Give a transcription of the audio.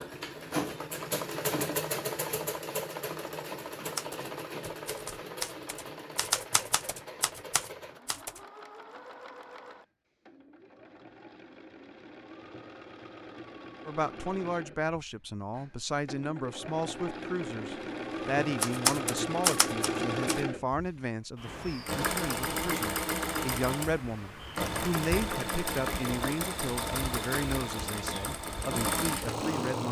About 20 large battleships in all, besides a number of small swift cruisers. That evening, one of the smaller cruisers that had been far in advance of the fleet returned with a prisoner, a young red woman, whom they had picked up in a range of hills under the very noses, they said, of a fleet of 3 red